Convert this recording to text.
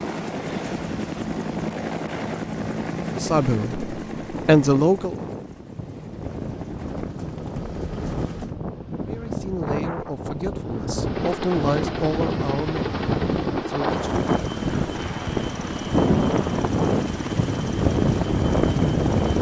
Sabu, and the local very thin layer of forgetfulness often lies over our memory, through which